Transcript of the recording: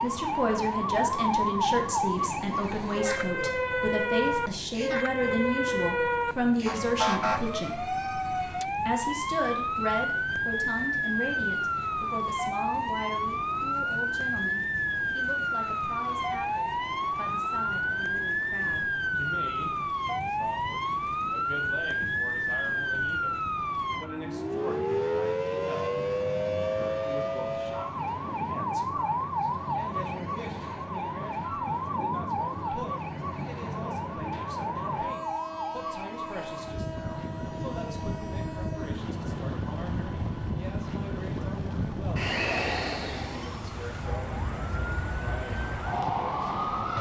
Mr. Poyser had just entered in shirt-sleeves and open waistcoat, with a face a shade redder than usual from the exertion of the kitchen. As he stood, red, rotund, and radiant, before the small, wiry, cool old gentleman, he looked like a prize apple by the side of a worried crowd. To me, Mrs. Osler, a good leg is more desirable than either. What an extraordinary life you led. He was both shocked and surprised. And as your wish to clean your ashes did not swallow the pill, it is also late for Sunday praying. But time is precious just now, so let us quickly make preparations to start upon our journey. Yes, my words are very well. Let the Spirit go and cause them to rise in your hearts.